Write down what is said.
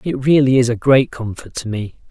It really is a great comfort to me